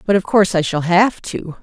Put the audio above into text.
But of course I shall have to.